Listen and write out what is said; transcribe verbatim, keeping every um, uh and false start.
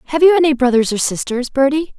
Have you any brothers or sisters, Birdie?